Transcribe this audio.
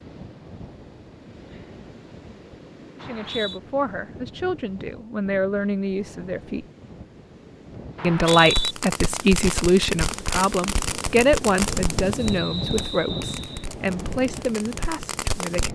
Pushing a chair before her, as children do when they are learning the use of their feet. In delight at this easy solution of the problem, get at once a dozen gnomes with ropes, and place them in the passage where they can